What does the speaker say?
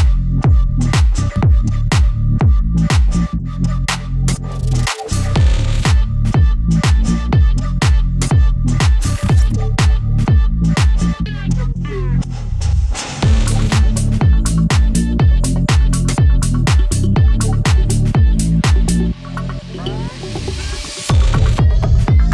(no speech)